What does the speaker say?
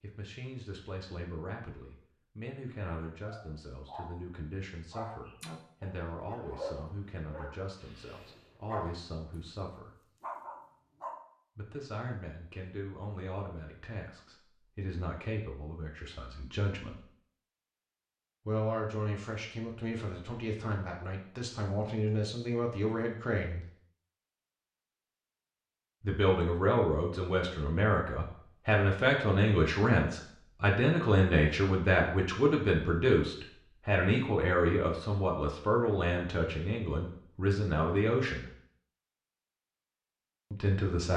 If machines displace labor rapidly, men who cannot adjust themselves to the new conditions suffer, and there are always some who cannot adjust themselves, always some who suffer. But this Iron Man can do only automatic tasks. It is not capable of exercising judgment. Well, our Johnny Fresh came up to me for the 20th time that night, this time wanting to know something about the overhead crane. The building of railroads in Western America had an effect on English rents, identical in nature with that which would have been produced had an equal area of somewhat less fertile land touching England risen out of the ocean into the